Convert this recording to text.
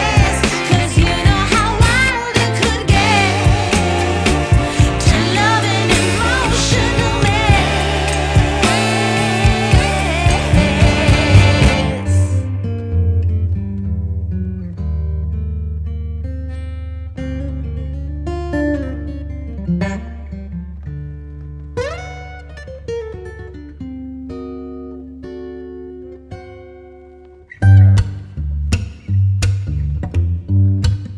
(no speech)